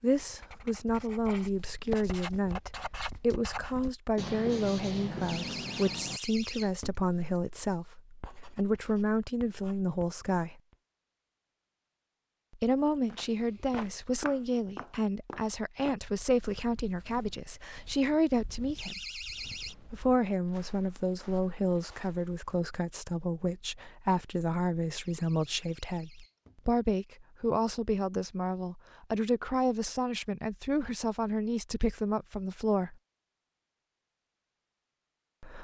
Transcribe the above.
This was not alone the obscurity of night. It was caused by very low-hanging clouds, which seemed to rest upon the hill itself, and which were mounting and filling the whole sky. In a moment she heard Dennis whistling gaily, and as her aunt was safely counting her cabbages, she hurried out to meet him. Before him was one of those low hills covered with close-cut stubble which, after the harvest, resembled shaved head. Barbaik, who also beheld this marvel, uttered a cry of astonishment and threw herself on her knees to pick them up from the floor.